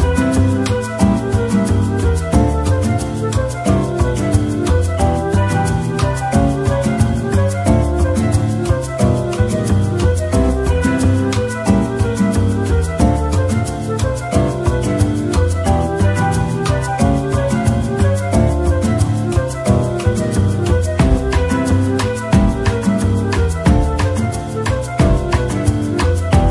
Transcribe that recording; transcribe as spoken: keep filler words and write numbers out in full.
(no speech)